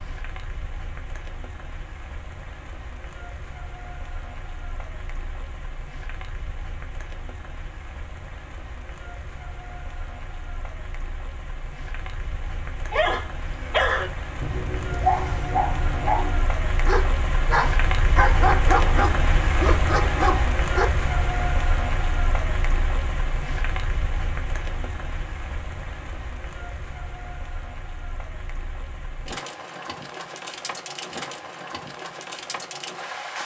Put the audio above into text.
(no speech)